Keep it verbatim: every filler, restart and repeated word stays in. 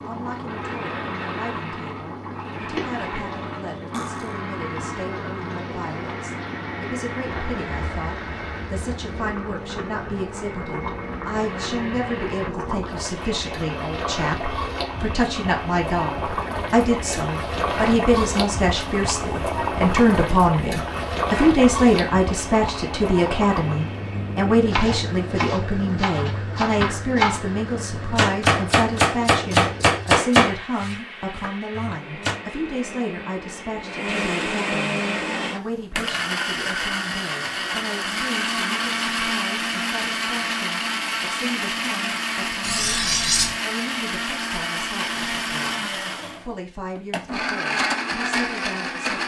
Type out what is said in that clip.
Unlocking the drawer on the writing table, he took out a packet of letters that still emitted a stale odor of violets. It was a great pity, I thought, that such a fine work should not be exhibited. I shall never be able to thank you sufficiently, old chap, for touching up my dog. I did so, but he bit his mustache fiercely and turned upon me. A few days later I dispatched it to the academy, and waiting patiently for the opening day, when I experienced the mingled surprise and satisfaction of seeing it hung upon the line. A few days later I dispatched it to the academy, and waiting patiently for the opening day, when I experienced the mingled surprise and satisfaction of seeing it hung upon the line. I remember the first time I saw it, fully five years before, and I settled down